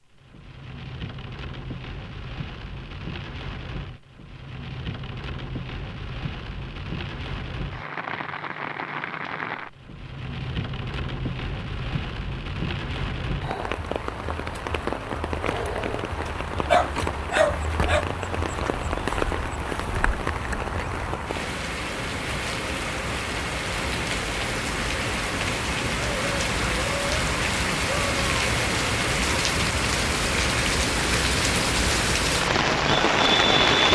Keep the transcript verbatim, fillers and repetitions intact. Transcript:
(no speech)